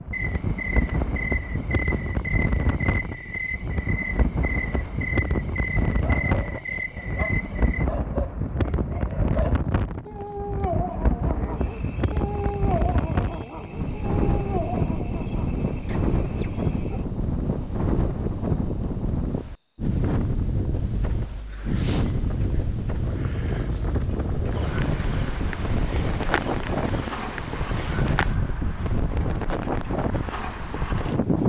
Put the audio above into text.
(no speech)